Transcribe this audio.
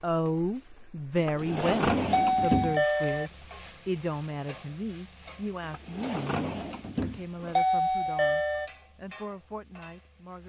Oh, very well, observed Squid. It don't matter to me. You ask me. There came a letter from Prudence, and for a fortnight Margaret